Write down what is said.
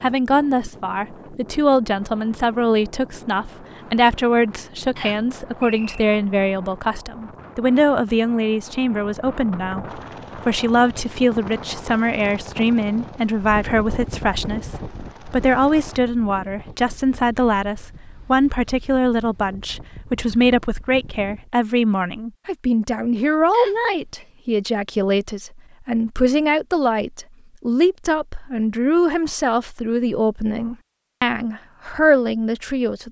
Having gone thus far, the two old gentlemen severally took snuff, and afterwards shook hands, according to their invariable custom. The window of the young lady's chamber was opened now, for she loved to feel the rich summer air stream in and revive her with its freshness, but there always stood in water, just inside the lattice, one particular little bunch, which was made up with great care every morning. "I've been down here all night," he ejaculated, and putting out the light, leaped up and drew himself through the opening, hurling the trio to